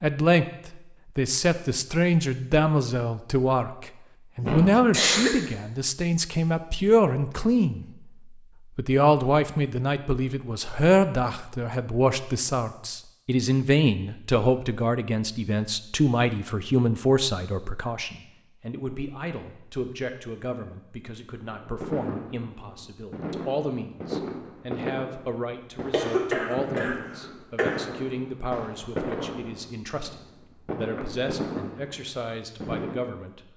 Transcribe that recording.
At length they set the stranger damosel to work, and whenever she began the stains came up pure and clean. But the old wife made the knight believe it was her daughter had washed the sarks. It is in vain to hope to guard against events too mighty for human foresight or precaution, and it would be idle to object to a government because it could not perform impossibilities. All the means, and have a right to resort to all the methods of executing the powers with which it is entrusted, that are possessed and exercised by the government